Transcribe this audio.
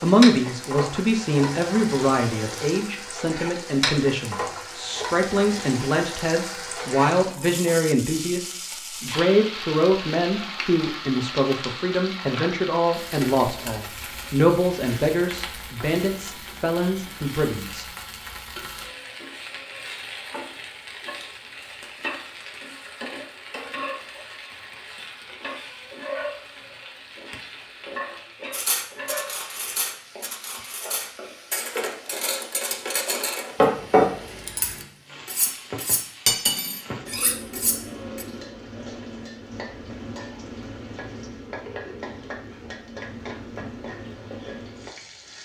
Among these was to be seen every variety of age, sentiment, and condition, striplings and blenched heads, wild, visionary enthusiasts, brave, heroic men who, in the struggle for freedom, had ventured all and lost all, nobles and beggars, bandits, felons, and brigands.